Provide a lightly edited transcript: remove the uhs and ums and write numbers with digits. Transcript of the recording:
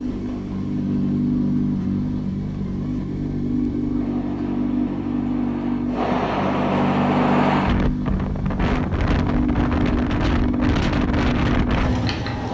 (no speech)